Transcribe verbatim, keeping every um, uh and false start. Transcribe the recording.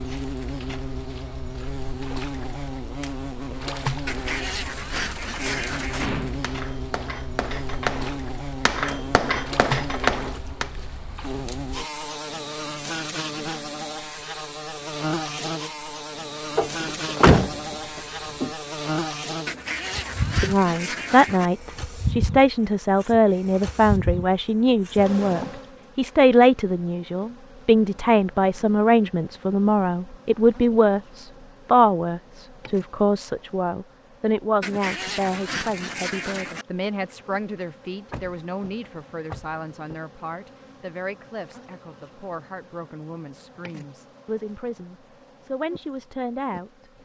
Right. That night, she stationed herself early near the foundry where she knew Jem worked. He stayed later than usual, being detained by some arrangements for the morrow. It would be worse, far worse, to have caused such woe, than it was now to bear his present heavy burden. The men had sprung to their feet. There was no need for further silence on their part. The very cliffs echoed the poor heartbroken woman's screams. She was in prison, so when she was turned out,